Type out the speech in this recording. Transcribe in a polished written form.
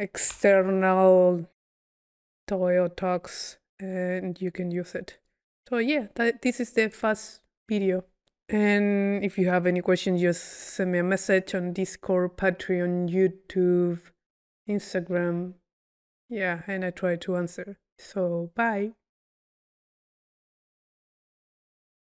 external Toyo talks and you can use it. So yeah, this is the first video. And if you have any questions, just send me a message on Discord, Patreon, YouTube, Instagram. Yeah, and I try to answer. So bye.